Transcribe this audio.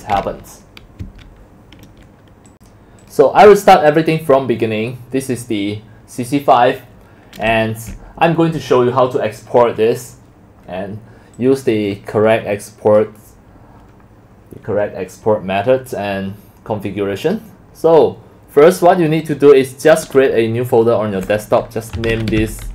happens. So I will start everything from beginning. This is the CC5, and I'm going to show you how to export this and use the correct export methods and configuration. So first, what you need to do is just create a new folder on your desktop. Just name this